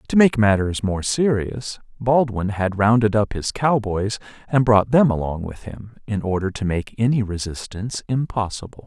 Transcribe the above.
To make matters more serious, Baldwin had rounded up his cowboys and brought them along with him in order to make any resistance impossible.